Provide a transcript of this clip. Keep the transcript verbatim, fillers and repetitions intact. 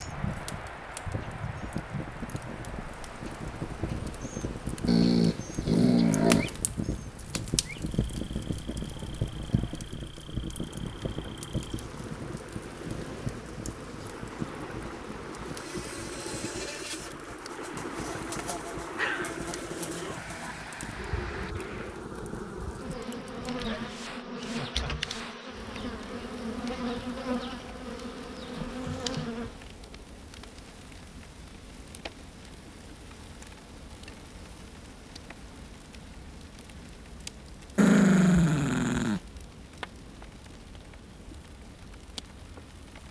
(no speech)